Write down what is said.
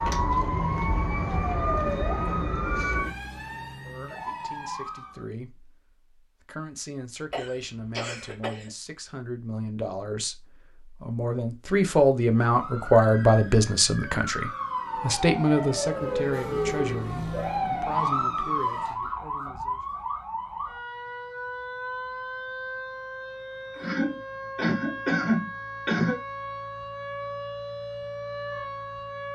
1863, the currency in circulation amounted to more than $600 million, or more than threefold the amount required by the business of the country. A statement of the Secretary of the Treasury comprising the period to the organization.